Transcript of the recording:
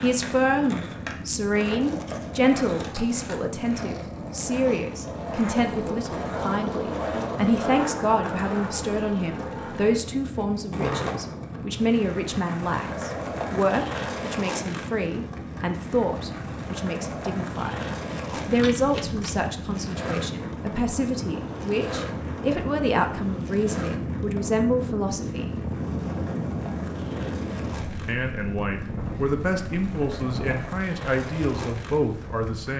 He is firm, serene, gentle, peaceful, attentive, serious, content with little, kindly, and he thanks God for having bestowed on him those two forms of riches which many a rich man lacks: work, which makes him free, and thought, which makes him dignified. There results from such concentration a passivity which, if it were the outcome of reasoning, would resemble philosophy. Man and wife, where the best impulses and highest ideals of both are the same.